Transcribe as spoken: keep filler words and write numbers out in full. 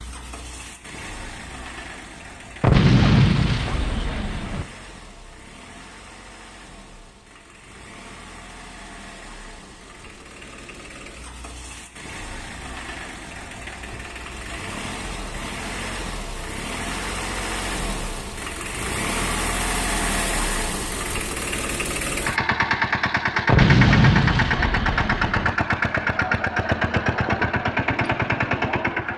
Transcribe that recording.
(no speech)